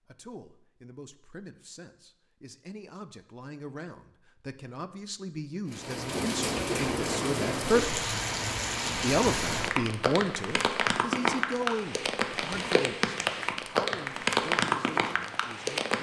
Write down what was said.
A tool, in the most primitive sense, is any object lying around that can obviously be used as an instrument for this or that purpose. The elephant, being born to it, is easygoing, confident,